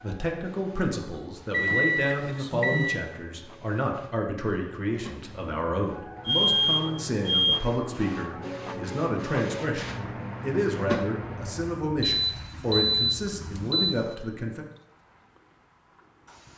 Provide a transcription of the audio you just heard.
The technical principles that we lay down in the following chapters are not arbitrary creations of our own. The most common sin of the public speaker is not a transgression. It is rather a sin of omission, for it consists in living up to the